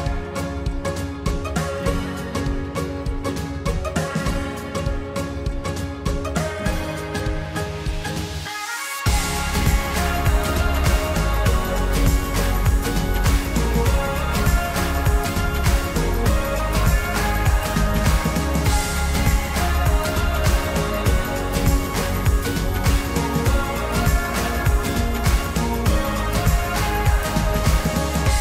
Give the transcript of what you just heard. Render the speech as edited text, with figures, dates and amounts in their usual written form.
(no speech)